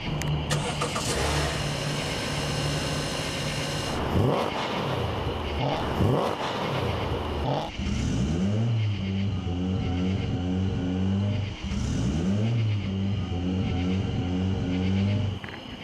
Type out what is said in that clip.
(no speech)